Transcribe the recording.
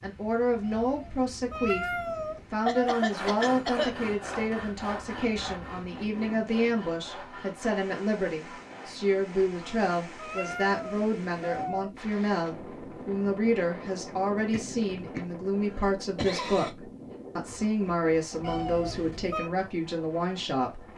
an order of no prosequi, founded on his well-authenticated state of intoxication on the evening of the ambush, had set him at liberty. Sieur Boulatruelle was that road-mender Montfermeil, whom the reader has already seen in the gloomy parts of this book. Not seeing Marius among those who had taken refuge in the wine-shop,